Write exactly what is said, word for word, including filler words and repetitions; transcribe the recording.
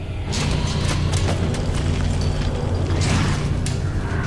(no speech)